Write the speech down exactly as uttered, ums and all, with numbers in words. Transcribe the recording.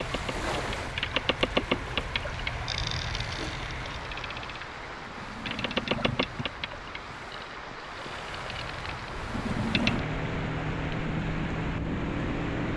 (no speech)